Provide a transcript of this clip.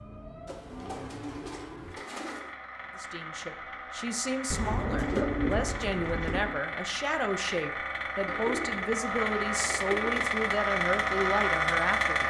Steamship. She seemed smaller, less genuine than ever, a shadow shape that boasted visibility solely through that unearthly light on her afterdeck.